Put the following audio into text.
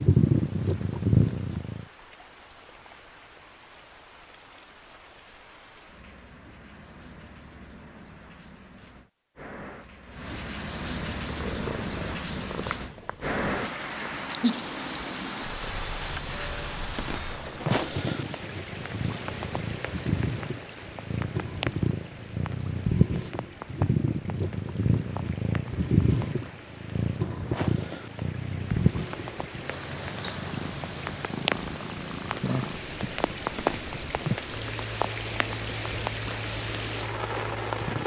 (no speech)